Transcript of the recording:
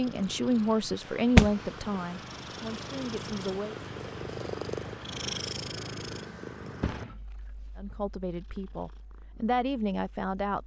and shoeing horses for any length of time. One soon gets into the way of uncultivated people. And that evening I found out